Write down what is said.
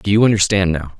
Do you understand now?